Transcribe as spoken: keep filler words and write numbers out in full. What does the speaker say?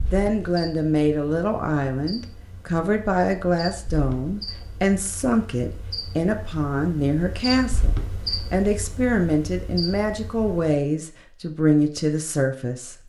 Then Glenda made a little island covered by a glass dome and sunk it in a pond near her castle, and experimented in magical ways to bring it to the surface.